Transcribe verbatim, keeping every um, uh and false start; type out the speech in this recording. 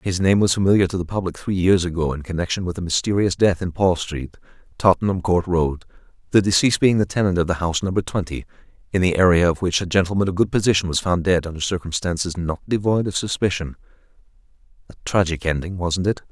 His name was familiar to the public three years ago in connection with a mysterious death in Paul Street, Tottenham Court Road, the deceased being the tenant of the house number twenty, in the area of which a gentleman of good position was found dead under circumstances not devoid of suspicion. A tragic ending, wasn't it?